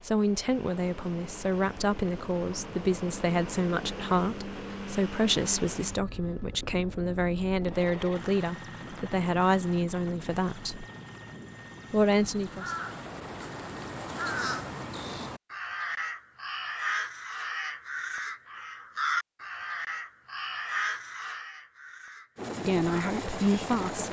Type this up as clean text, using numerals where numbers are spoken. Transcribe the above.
So intent were they upon this, so wrapped up in the cause, the business they had so much at heart, so precious was this document which came from the very hand of their adored leader, that they had eyes and ears only for that. Lord Anthony Foster. Again, I hope, you fast.